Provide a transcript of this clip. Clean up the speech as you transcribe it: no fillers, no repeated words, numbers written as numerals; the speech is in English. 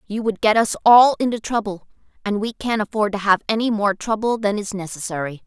You would get us all into trouble, and we can't afford to have any more trouble than is necessary.